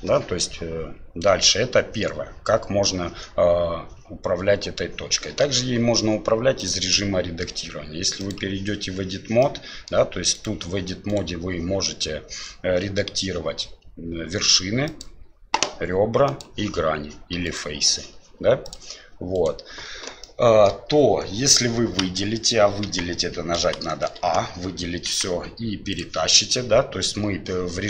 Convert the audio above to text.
Да, то есть дальше это первое, как можно управлять этой точкой. Также ей можно управлять из режима редактирования. Если вы перейдете в Edit Mode, да, то есть тут в Edit Mode вы можете редактировать вершины, ребра и грани или фейсы. Да? Вот. То если вы выделите, а выделить это нажать надо А, выделить все и перетащите, да, то есть мы в режиме